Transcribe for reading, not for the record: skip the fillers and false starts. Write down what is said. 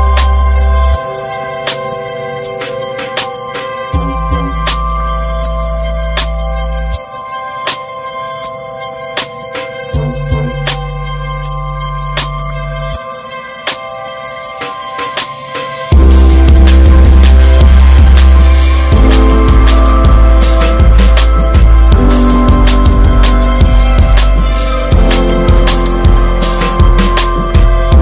(no speech)